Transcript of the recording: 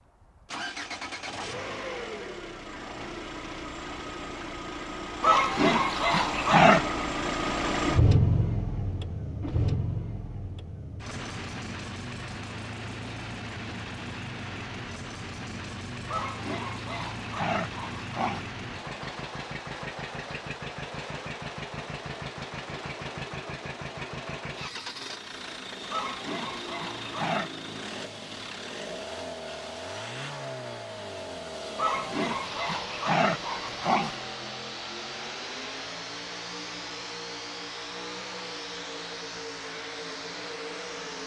(no speech)